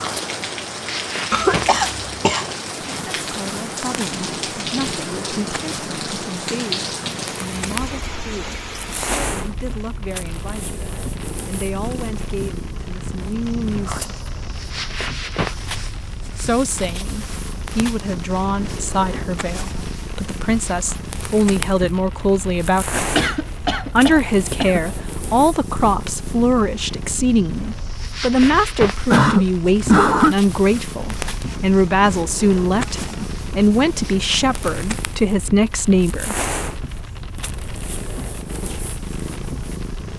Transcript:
Total problem. Nothing was consistent, you can see. And the novice students, it did look very inviting, and they all went gazing to this new music. So saying, he would have drawn aside her veil, but the princess only held it more closely about her. Under his care, all the crops flourished exceedingly, but the master proved to be wasteful and ungrateful, and Rubezahl soon left him and went to be shepherd to his next neighbor.